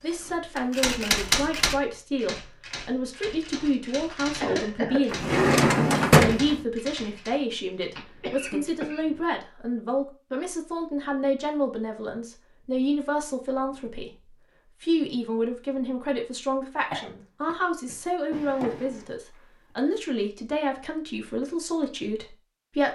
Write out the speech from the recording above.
This said fender was made of bright steel and was strictly taboo to all household and plebeians, and indeed the position, if they assumed it, was considered low-bred and vulgar. But Mrs. Thornton had no general benevolence, no universal philanthropy. Few even would have given him credit for strong affection. Our house is so overrun with visitors, and literally today I've come to you for a little solitude.